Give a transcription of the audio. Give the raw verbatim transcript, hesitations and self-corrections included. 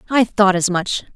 I thought as much.